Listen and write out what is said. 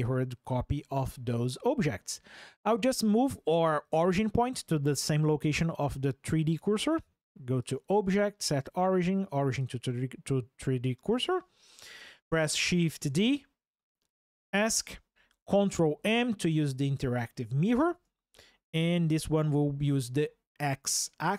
mirrored copy of those objects. I'll just move our origin point to the same location of the 3D cursor. Go to Object, Set Origin, Origin to 3D cursor. Press Shift D, ask Ctrl M to use the interactive mirror, and this one will use the X